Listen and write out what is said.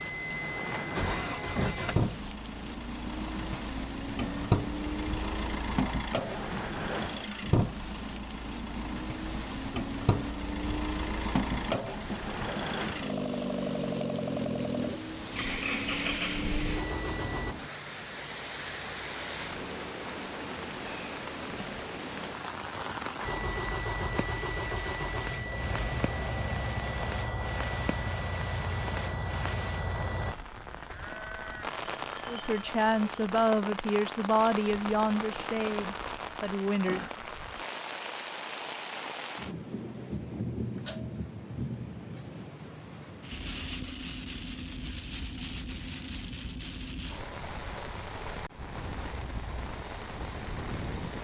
Perchance above appears the body of yonder shade that winters.